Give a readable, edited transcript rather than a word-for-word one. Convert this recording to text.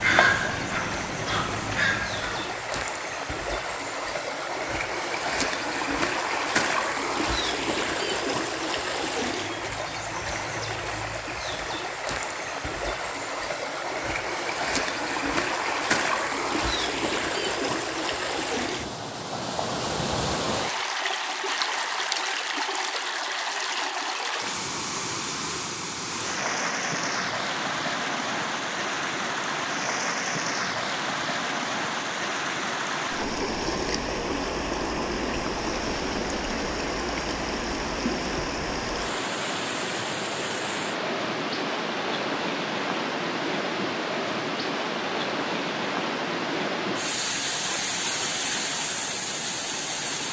(no speech)